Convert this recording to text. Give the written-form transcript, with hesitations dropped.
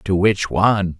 To which one?